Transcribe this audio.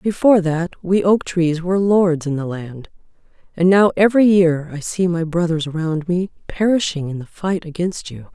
Before that, we oak trees were lords in the land. And now every year I see my brothers around me perishing in the fight against you.